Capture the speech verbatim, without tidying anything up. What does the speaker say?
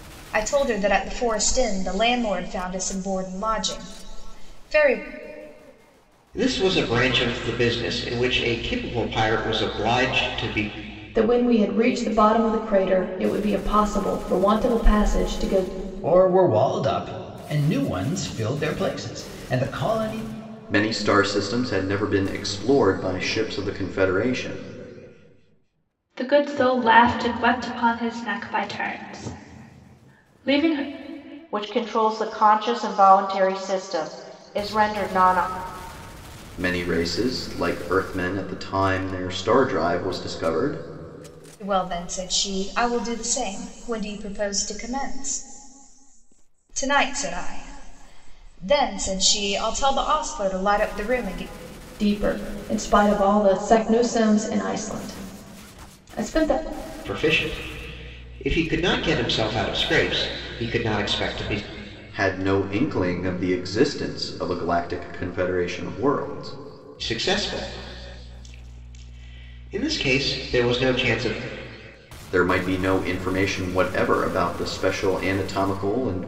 I told her that at the Forest Inn the landlord found us in board and lodging. Very... This was a branch of the business in which a capable pirate was obliged to be... That when we had reached the bottom of the crater, it would be impossible, for want of a passage, to go... Or were walled up, and new ones filled their places, and the colony... Many star systems had never been explored by ships of the Confederation. The good soul laughed and wept upon his neck by turns. Leaving her, which controls the conscious and voluntary system, is rendered non... Many races, like Earthmen at the time their star drive was discovered. Well then, said she, I will do the same. When do you propose to commence? Tonight, said I. Then, said she, I'll tell the ostler to light up the room and get deeper, in spite of all the Saknoussems in Iceland. I spent that... Proficient. If he could not get himself out of scrapes, he could not expect to be... Had no inkling of the existence of a galactic confederation of worlds. Successful. In this case, there was no chance of... There might be no information whatever about the special anatomical and